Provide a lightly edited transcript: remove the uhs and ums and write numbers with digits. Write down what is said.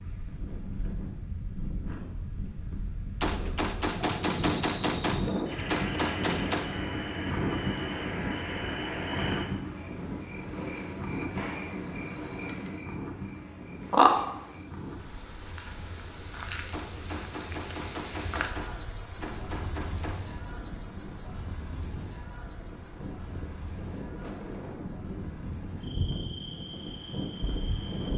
(no speech)